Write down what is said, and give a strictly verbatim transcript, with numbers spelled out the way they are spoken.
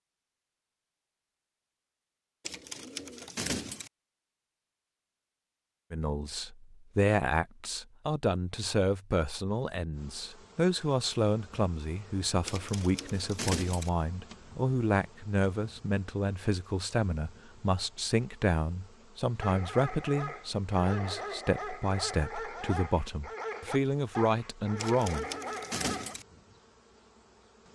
Criminals. Their acts are done to serve personal ends. Those who are slow and clumsy, who suffer from weakness of body or mind, or who lack nervous, mental and physical stamina, must sink down, sometimes rapidly, sometimes step by step, to the bottom. Feeling of right and wrong.